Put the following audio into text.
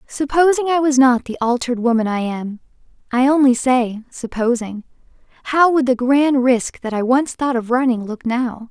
Supposing I was not the altered woman I am, I only say, supposing, how would the grand risk that I once thought of running look now?